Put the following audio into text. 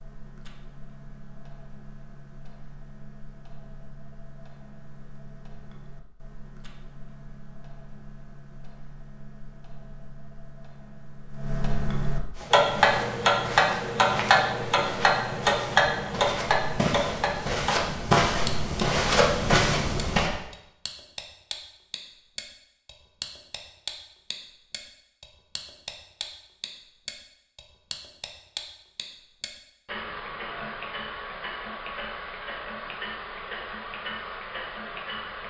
(no speech)